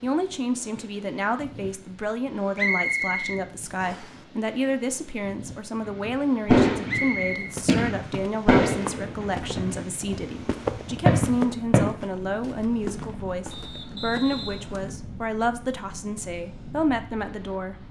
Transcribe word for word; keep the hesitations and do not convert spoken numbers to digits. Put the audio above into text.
The only change seemed to be that now they faced the brilliant northern lights flashing up the sky, and that either this appearance or some of the wailing narrations of Kinraid had stirred up Daniel Robson's recollections of a sea ditty, which he kept singing to himself in a low, unmusical voice, the burden of which was, "For I loves the toss and say." Belle met them at the door,